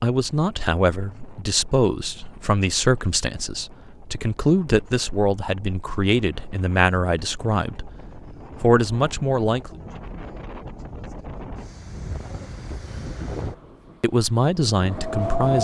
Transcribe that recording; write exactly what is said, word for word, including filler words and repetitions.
I was not, however, disposed, from these circumstances, to conclude that this world had been created in the manner I described, for it is much more likely. It was my design to comprise